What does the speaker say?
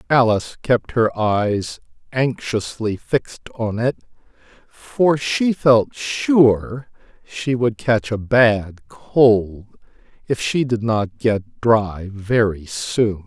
Alice kept her eyes anxiously fixed on it, for she felt sure she would catch a bad cold if she did not get dry very soon.